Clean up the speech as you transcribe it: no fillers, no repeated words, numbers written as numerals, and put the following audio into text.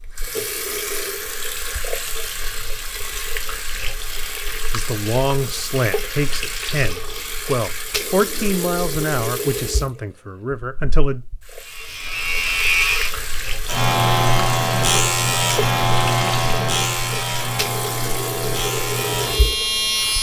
As the long slant takes it 10, 12, 14 miles an hour, which is something for a river, until it